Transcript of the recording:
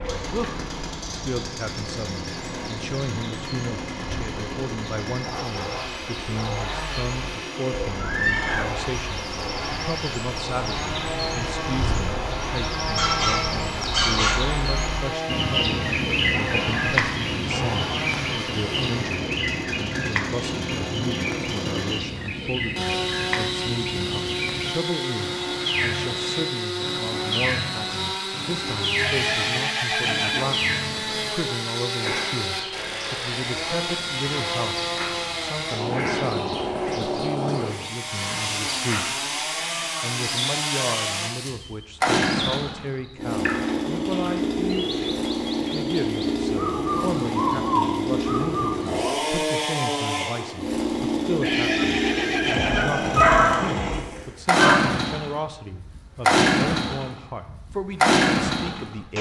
Look! squealed the captain suddenly, and showing him the 2 notes which he had been holding by one corner between his thumb and forefinger during the conversation. He crumpled them up savagely and squeezed them tight in his right hand. They were very much crushed and heavy, and had been pressed into the sand, but they were uninjured, and even bustled with movement when Alyosha unfolded them and smoothed them out. The trouble is, I shall certainly have caused more happening. This time his face was not considered as laughing, quivering all over his shield. It was a decrepit little house, sunk on one side, with 3 windows looking into the street, and with a muddy yard in the middle of which stood a solitary cow. Nikolai Ilyich, sir, formerly captain of the Russian infantry, put to shame for his vices, but still a captain, and not from him, but simply from the generosity of his well-formed heart. For we do not speak of the